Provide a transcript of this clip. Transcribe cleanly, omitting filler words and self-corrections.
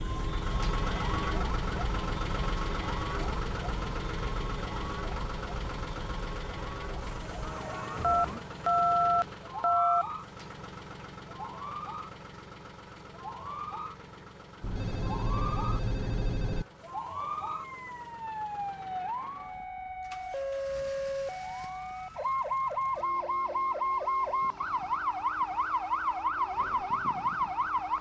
(no speech)